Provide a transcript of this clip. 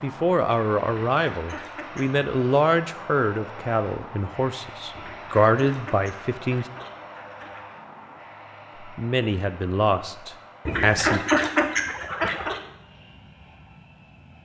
Before our arrival, we met a large herd of cattle and horses, guarded by 15. Many had been lost.